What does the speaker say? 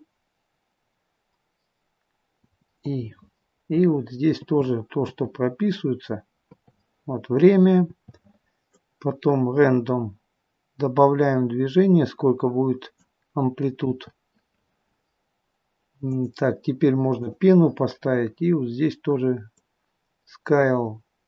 И вот здесь тоже то, что прописывается. Вот время. Потом random. Добавляем движение, сколько будет амплитуд. Так, теперь можно пену поставить. И вот здесь тоже scale